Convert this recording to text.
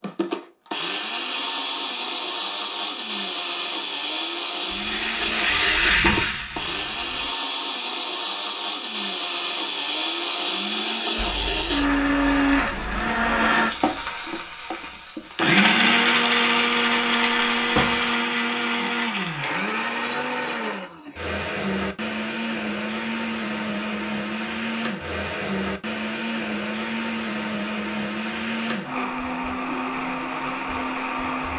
(no speech)